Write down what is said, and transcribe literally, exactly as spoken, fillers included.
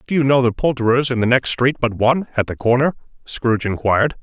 "Do you know the poulterer's in the next street but one, at the corner?" Scrooge inquired.